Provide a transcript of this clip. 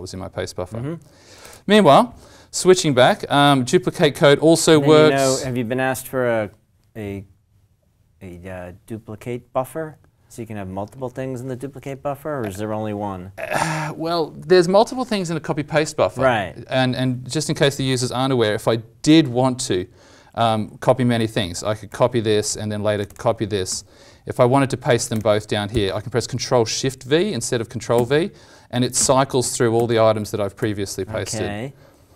was in my paste buffer. Meanwhile, switching back, duplicate code also works. You know, have you been asked for a duplicate buffer? So you can have multiple things in the duplicate buffer, or is there only one? Well, there's multiple things in a copy-paste buffer. Right. And just in case the users aren't aware, if I did want to copy many things, I could copy this and then later copy this. If I wanted to paste them both down here, I can press Control-Shift-V instead of Control-V, and it cycles through all the items that I've previously pasted. Okay.